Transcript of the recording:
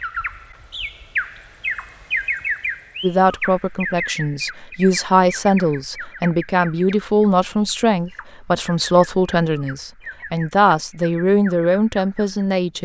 Without proper complexions, use high sandals, and become beautiful not from strength, but from slothful tenderness, and thus they ruin their own tempers and nature.